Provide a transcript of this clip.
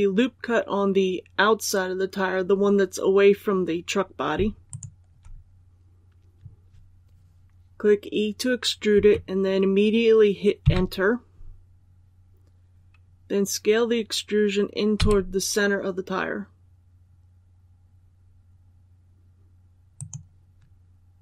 loop cut on the outside of the tire, the one that's away from the truck body. Click E to extrude it and then immediately hit enter. Then scale the extrusion in toward the center of the tire.